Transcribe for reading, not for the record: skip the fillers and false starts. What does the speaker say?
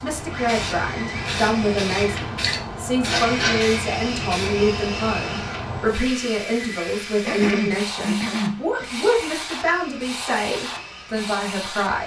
Mr. Gradbrand, dumb with amazement, sees both Louisa and Tom lead them home, repeating at intervals with indignation, "What would Mr. Bounderby say?" than by her pride.